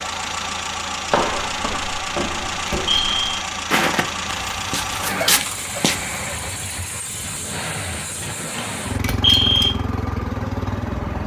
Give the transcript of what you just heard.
(no speech)